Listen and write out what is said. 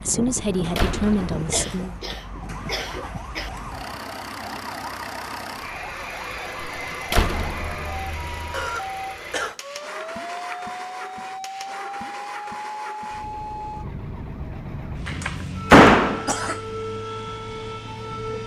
As soon as Hetty had determined on the signal,